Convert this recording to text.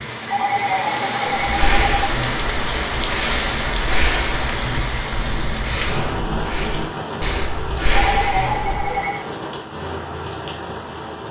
(no speech)